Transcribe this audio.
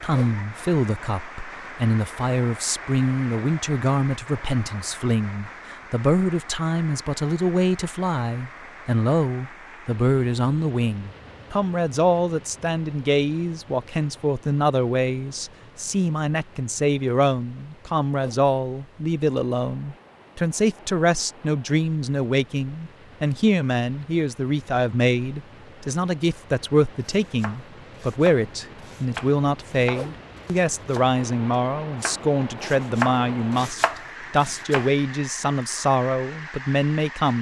Come, fill the cup, and in the fire of spring the winter garment of repentance fling. The bird of time has but a little way to fly, and lo, the bird is on the wing. Comrades all that stand and gaze, walk henceforth in other ways. See my neck and save your own. Comrades all, leave ill alone. Turn safe to rest, no dreams, no waking. And here, man, here's the wreath I have made. 'Tis not a gift that's worth the taking, but wear it, and it will not fade. Guess the rising morrow, and scorn to tread the mire you must. Dust your wages, son of sorrow, but men may come